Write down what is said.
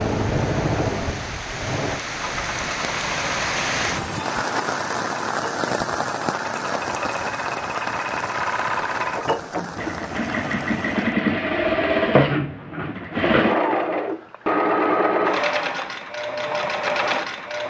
(no speech)